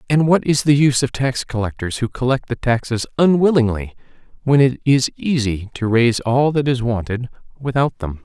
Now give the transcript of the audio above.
And what is the use of tax collectors who collect the taxes unwillingly when it is easy to raise all that is wanted without them?